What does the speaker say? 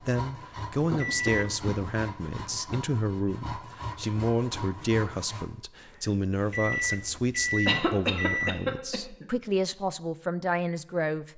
Then, going upstairs with her handmaids into her room, she mourned her dear husband, till Minerva sent sweet sleep over her eyelids. Quickly as possible from Diana's Grove,